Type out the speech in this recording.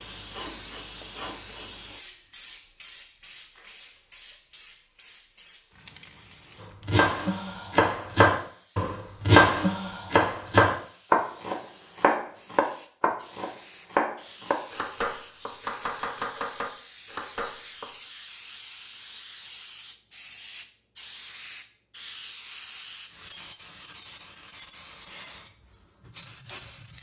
(no speech)